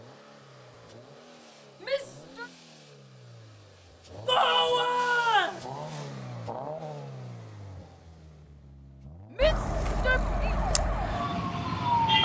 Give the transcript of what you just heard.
Mr. Boa! Mr.